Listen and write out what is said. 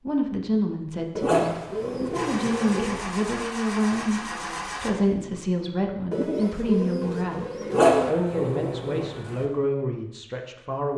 One of the gentlemen said to me, "Is that a genuine Liberty you're wearing?" "'Twas Cecile's red one, and pretty near wore out." Only an immense waste of low-growing reeds stretched far away.